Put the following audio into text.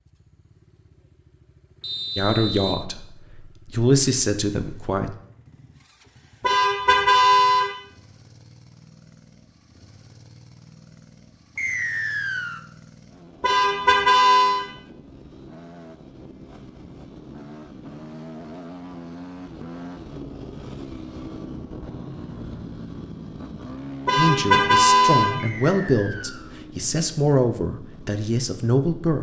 The outer yard, Ulysses said to them quietly. The stranger is strong and well built. He says moreover that he is of noble birth.